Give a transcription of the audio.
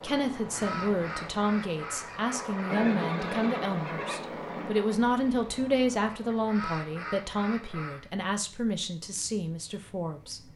Kenneth had sent word to Tom Gates asking the young men to come to Elmhurst, but it was not until 2 days after the lawn party that Tom appeared and asked permission to see Mr. Forbes.